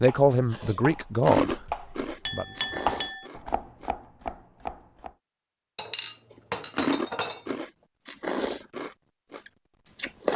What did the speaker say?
They call him the Greek god. Button.